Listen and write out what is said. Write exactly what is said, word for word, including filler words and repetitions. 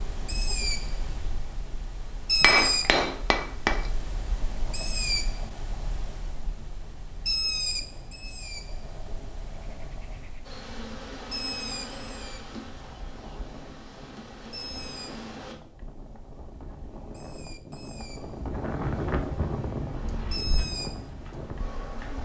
(no speech)